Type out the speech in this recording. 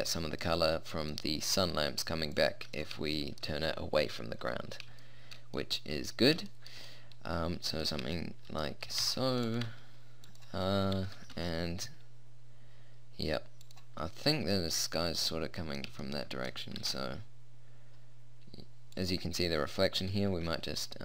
some of the color from the sun lamps coming back if we turn it away from the ground, which is good. So something like so, and yep, I think that the sky's sort of coming from that direction, so as you can see the reflection here, we might just